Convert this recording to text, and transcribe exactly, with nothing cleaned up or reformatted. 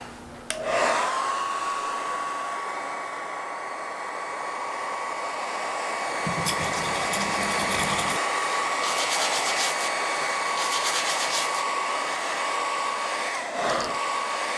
(no speech)